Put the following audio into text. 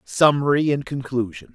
Summary and conclusion.